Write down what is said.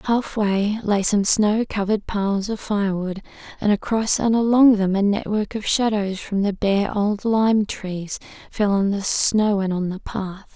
Halfway lay some snow-covered piles of firewood, and across and along them a network of shadows from the bare old lime trees fell on the snow and on the path.